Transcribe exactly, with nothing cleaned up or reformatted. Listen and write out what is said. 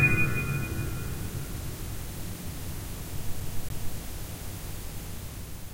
(no speech)